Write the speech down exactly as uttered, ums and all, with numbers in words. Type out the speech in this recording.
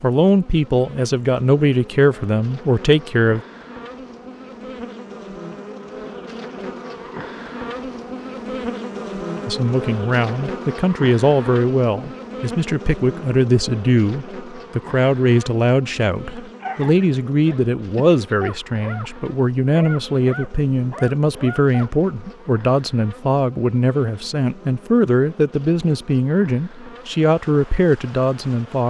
For lone people as have got nobody to care for them or take care of. As I'm looking around, the country is all very well. As Mister Pickwick uttered this adieu, the crowd raised a loud shout. The ladies agreed that it was very strange, but were unanimously of opinion that it must be very important, or Dodson and Fogg would never have sent, and further, that the business being urgent, she ought to repair to Dodson and Fogg